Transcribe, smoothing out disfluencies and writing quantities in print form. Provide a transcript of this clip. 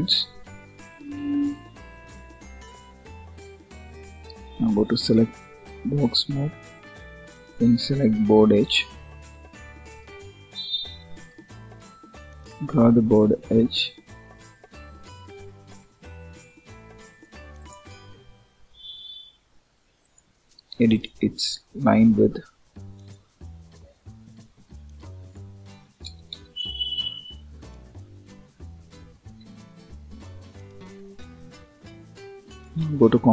Now go to select box mode, then select board edge. Draw the board edge. Edit its line width. Go to